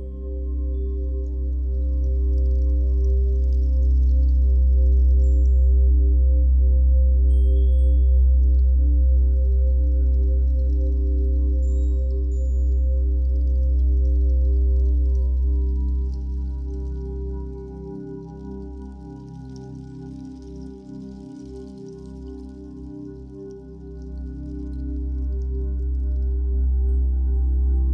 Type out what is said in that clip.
(no speech)